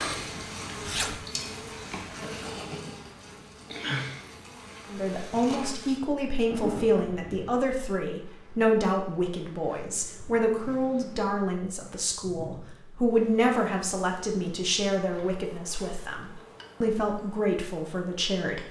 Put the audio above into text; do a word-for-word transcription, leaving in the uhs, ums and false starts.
Under the almost equally painful feeling that the other three, no doubt wicked boys, were the curled darlings of the school, who would never have selected me to share their wickedness with them. They felt grateful for the charity